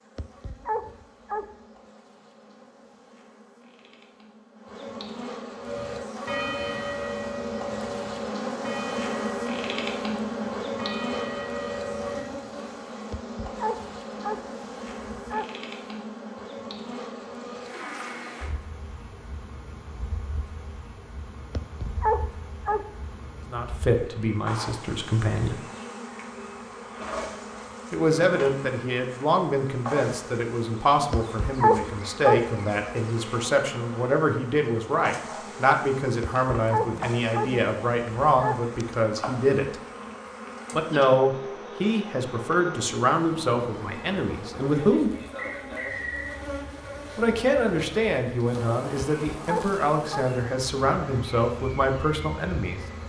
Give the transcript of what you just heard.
Not fit to be my sister's companion. It was evident that he had long been convinced that it was impossible for him to make a mistake, and that, in his perception, whatever he did was right, not because it harmonized with any idea of right and wrong, but because he did it. But no, he has preferred to surround himself with my enemies, and with whom? What I can't understand, he went on, is that the Emperor Alexander has surrounded himself with my personal enemies.